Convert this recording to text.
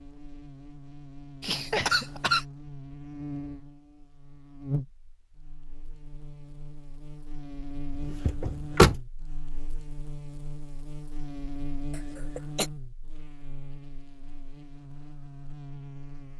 (no speech)